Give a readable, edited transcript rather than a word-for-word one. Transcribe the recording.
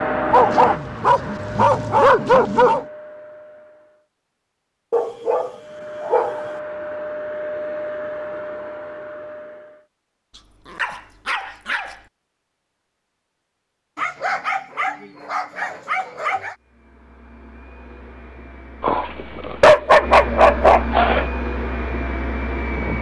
(no speech)